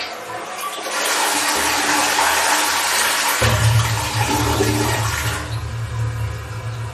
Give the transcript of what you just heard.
(no speech)